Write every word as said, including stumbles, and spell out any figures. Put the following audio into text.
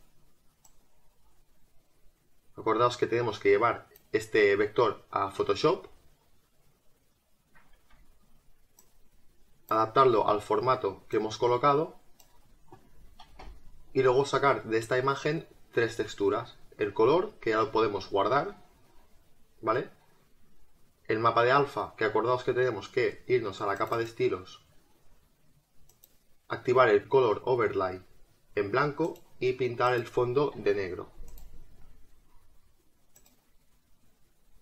Acordaos que tenemos que llevar este vector a Photoshop, adaptarlo al formato que hemos colocado y luego sacar de esta imagen tres texturas. El color, que ya lo podemos guardar, ¿vale? El mapa de alfa, que acordaos que tenemos que irnos a la capa de estilos, activar el color overlay en blanco y pintar el fondo de negro.